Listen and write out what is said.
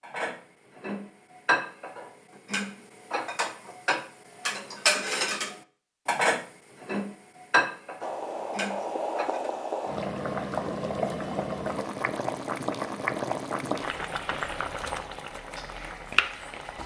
(no speech)